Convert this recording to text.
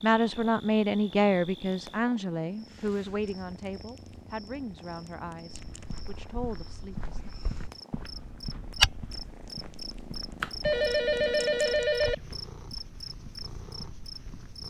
Matters were not made any gayer because Angele, who was waiting on table, had rings round her eyes, which told of sleeplessness.